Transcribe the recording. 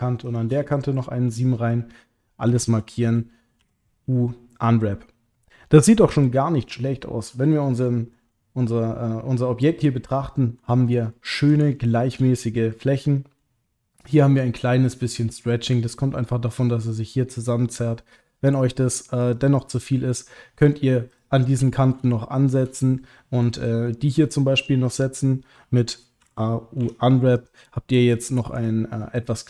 Kante und an der Kante noch einen 7 rein. Alles markieren. Unwrap. Das sieht auch schon gar nicht schlecht aus. Wenn wir unser Objekt hier betrachten, haben wir schöne, gleichmäßige Flächen. Hier haben wir ein kleines bisschen Stretching. Das kommt einfach davon, dass er sich hier zusammenzerrt. Wenn euch das dennoch zu viel ist, könnt ihr an diesen Kanten noch ansetzen und die hier zum Beispiel noch setzen. Mit Unwrap habt ihr jetzt noch ein etwas